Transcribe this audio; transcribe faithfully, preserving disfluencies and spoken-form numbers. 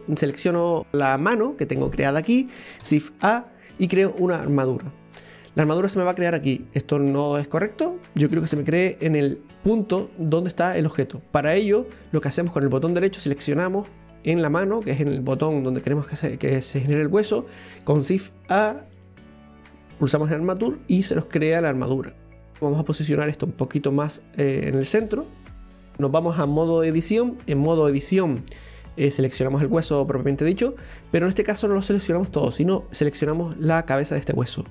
Selecciono la mano que tengo creada aquí, Shift A, y creo una armadura. La armadura se me va a crear aquí. Esto no es correcto. Yo quiero que se me cree en el punto donde está el objeto. Para ello, lo que hacemos con el botón derecho, seleccionamos en la mano, que es en el botón donde queremos que se, que se genere el hueso. Con Shift A, pulsamos en Armature y se nos crea la armadura. Vamos a posicionar esto un poquito más eh, en el centro. Nos vamos a modo edición. En modo edición eh, seleccionamos el hueso propiamente dicho, pero en este caso no lo seleccionamos todo, sino seleccionamos la cabeza de este hueso.